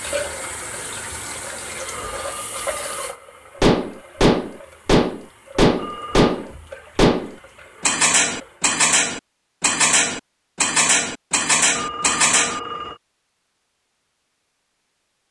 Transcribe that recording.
(no speech)